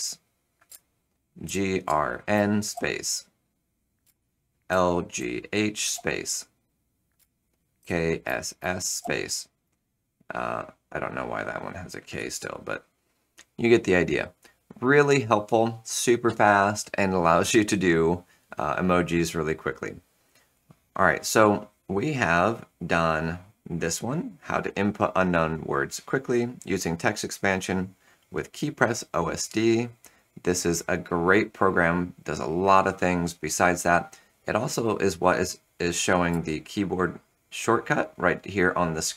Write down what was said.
GRN space LGH space KSS space. I don't know why that one has a K still, but you get the idea. Really helpful, super fast, and allows you to do emojis really quickly. All right, so we have done this one, how to input unknown words quickly using text expansion with KeyPress OSD. This is a great program, does a lot of things besides that. It also is what is showing the keyboard shortcut right here on the